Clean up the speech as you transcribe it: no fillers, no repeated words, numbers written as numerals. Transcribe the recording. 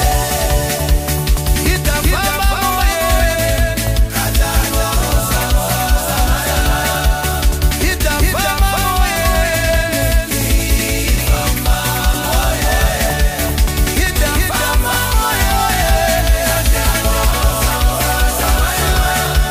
(no speech)